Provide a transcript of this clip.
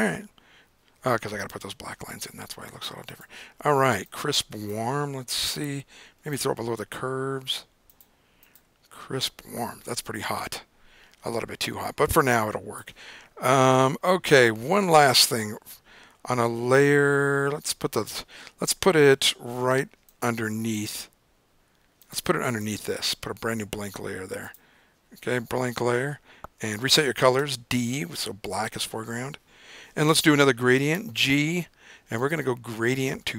All right. Because I got to put those black lines in. That's why it looks a little different. All right. Crisp, warm. Let's see. Maybe throw up a little of the curves. Crisp, warm. That's pretty hot. A little bit too hot. But for now, it'll work. Okay. One last thing. On a layer, let's put it right underneath. Let's put it underneath this. Put a brand new blank layer there. Okay, blank layer. And reset your colors, D, so black is foreground. And let's do another gradient, G, and we're going to go gradient to